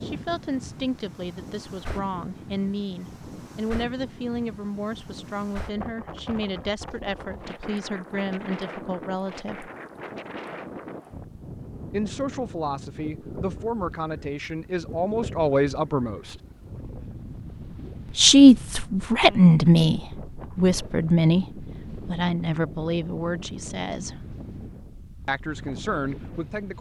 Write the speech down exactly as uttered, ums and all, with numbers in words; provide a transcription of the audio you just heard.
She felt instinctively that this was wrong and mean, and whenever the feeling of remorse was strong within her, she made a desperate effort to please her grim and difficult relative. In social philosophy, the former connotation is almost always uppermost. She threatened me, whispered Minnie, but I never believe a word she says. Actors concerned with technical